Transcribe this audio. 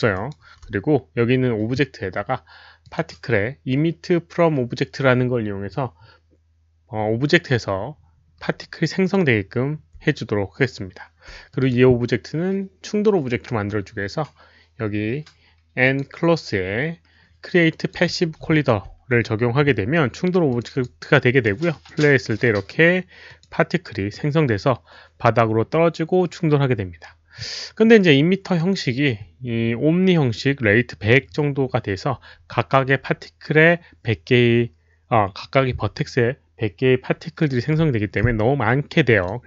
그리고 여기 있는 오브젝트에다가 파티클에 emit from object라는 걸 이용해서 오브젝트에서 파티클이 생성되게끔 해주도록 하겠습니다. 그리고 이 오브젝트는 충돌 오브젝트로 만들어주기 위해서 여기 nClose에 create passive collider를 적용하게 되면 충돌 오브젝트가 되게 되고요. 플레이했을 때 이렇게 파티클이 생성돼서 바닥으로 떨어지고 충돌하게 됩니다. 근데 이제 이미터 형식이 이 옴니 형식 레이트 100 정도가 돼서 각각의 파티클에 100개의 각각의 버텍스에 100개의 파티클들이 생성되기 때문에 너무 많게 돼요.